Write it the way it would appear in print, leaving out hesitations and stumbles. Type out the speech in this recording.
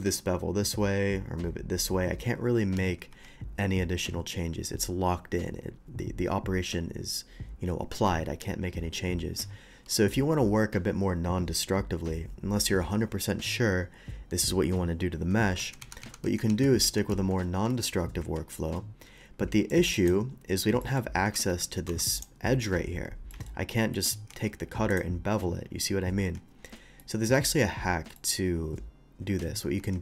this bevel this way or move it this way. I can't really make any additional changes. It's locked in. The operation is, you know, applied. I can't make any changes. So if you want to work a bit more non-destructively, unless you're 100% sure this is what you want to do to the mesh, what you can do is stick with a more non-destructive workflow. But the issue is we don't have access to this edge right here. I can't just take the cutter and bevel it. You see what I mean? So there's actually a hack to do this. What you can